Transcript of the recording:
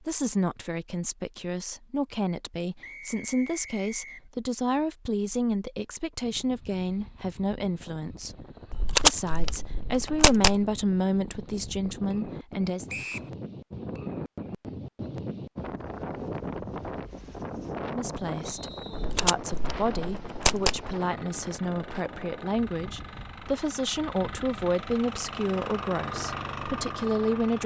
This is not very conspicuous, nor can it be, since in this case the desire of pleasing and the expectation of gain have no influence. Besides, as we remain but a moment with these gentlemen, and as misplaced, the parts of the body, for which politeness has no appropriate language, the physician ought to avoid being obscure or gross, particularly when